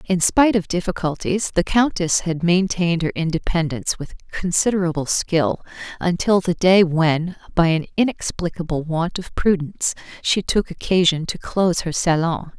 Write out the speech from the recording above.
In spite of difficulties, the Countess had maintained her independence with considerable skill until the day when, by an inexplicable want of prudence, she took occasion to close her salon.